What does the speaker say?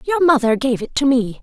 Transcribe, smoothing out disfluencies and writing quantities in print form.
Your mother gave it to me.